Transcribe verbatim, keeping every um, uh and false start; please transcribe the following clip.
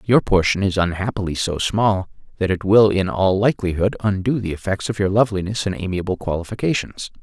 Your portion is unhappily so small that it will in all likelihood undo the effects of your loveliness and amiable qualifications.